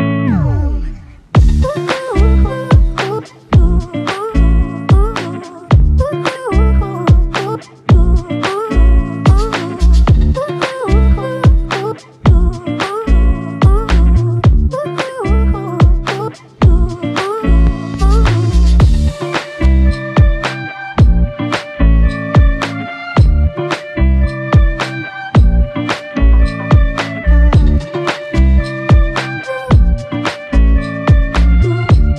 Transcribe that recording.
(no speech)